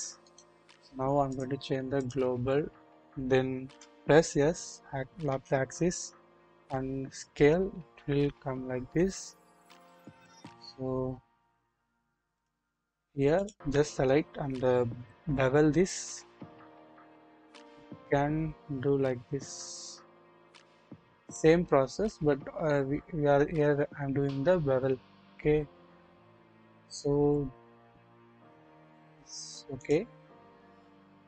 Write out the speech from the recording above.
Now I'm going to change the global, then press yes, lock the axis, and scale will come like this. So here just select and bevel this. You can do like this, same process, but we are here. I'm doing the bevel. Okay, so okay.